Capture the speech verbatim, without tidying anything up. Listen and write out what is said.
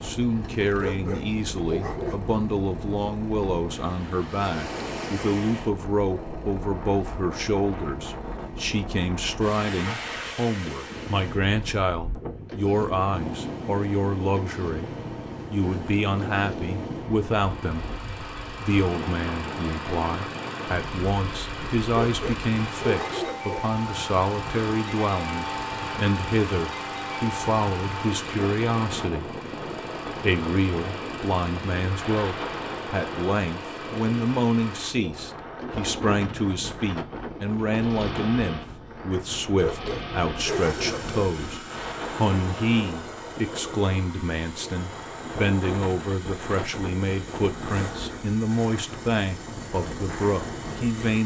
Soon carrying easily a bundle of long willows on her back with a loop of rope over both her shoulders, she came striding homeward. "My grandchild, your eyes are your luxury. You would be unhappy without them," the old man replied. At once his eyes became fixed upon the solitary dwelling, and hither he followed his curiosity. A real blind man's rope. At length, when the moaning ceased, he sprang to his feet and ran like a nymph with swift outstretched toes. "Hun-hee!" exclaimed Manstin, bending over the freshly made footprints in the moist bank of the brook. He vainly